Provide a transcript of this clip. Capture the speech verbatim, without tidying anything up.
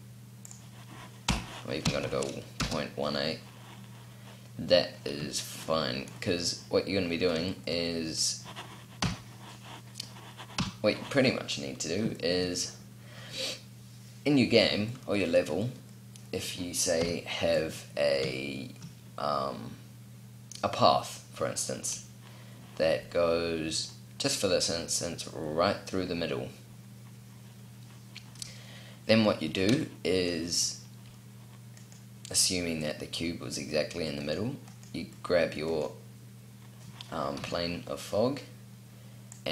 I'm even going to go zero point one eight. That is fine, because what you're going to be doing is, what you pretty much need to do is, in your game, or your level, if you say have a, um, a path, for instance, that goes, just for this instance, right through the middle, then what you do is, assuming that the cube was exactly in the middle, you grab your um, plane of fog